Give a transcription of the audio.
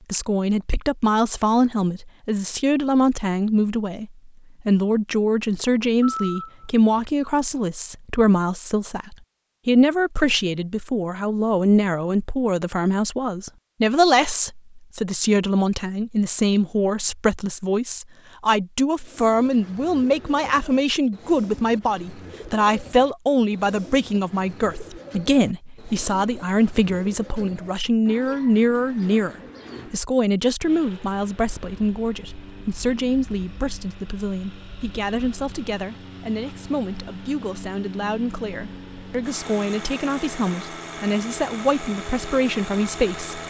Gascoyne had picked up Myles's fallen helmet as the Sieur de la Montaigne moved away, and Lord George and Sir James Lee came walking across the lists to where Myles still sat. He had never appreciated before how low and narrow and poor the farmhouse was. "Nevertheless," said the Sieur de la Montaigne, in the same hoarse, breathless voice, "I do affirm, and will make my affirmation good with my body, that I fell only by the breaking of my girth." Again he saw the iron figure of his opponent rushing nearer, nearer, nearer. Gascoyne had just removed Myles's breastplate and gorget, and Sir James Lee burst into the pavilion. He gathered himself together, and the next moment a bugle sounded loud and clear. Sir Gascoyne had taken off his helmet, and as he sat wiping the perspiration from his face,